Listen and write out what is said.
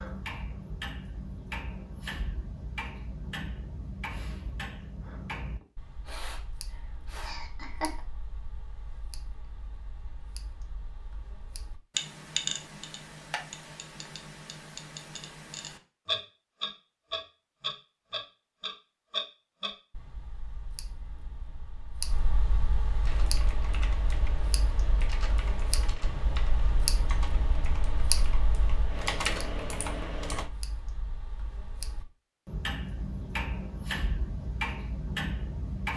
(no speech)